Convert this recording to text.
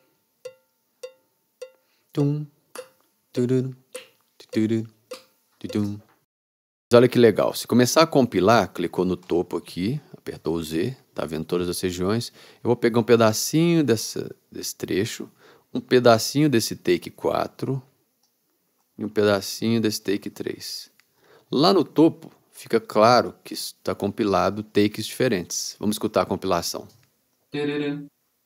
Olha que legal, se começar a compilar, clicou no topo aqui, apertou o Z, tá vendo todas as regiões. Eu vou pegar um pedacinho desse trecho, um pedacinho desse take 4 e um pedacinho desse take 3. Lá no topo fica claro que está compilado takes diferentes. Vamos escutar a compilação.